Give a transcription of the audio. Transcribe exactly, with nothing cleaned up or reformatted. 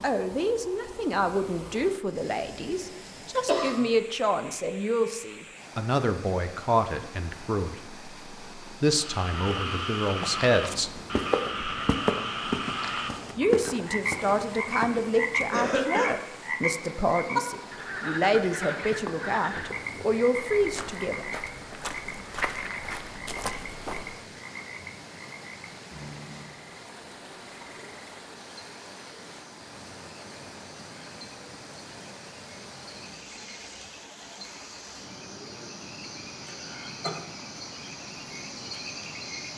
Oh, there's nothing I wouldn't do for the ladies. Just give me a chance and you'll see. Another boy caught it and threw it, this time over the girls' heads. You seem to have started a kind of lecture out here, Mister Pardonsey. You ladies had better look out, or you'll freeze together.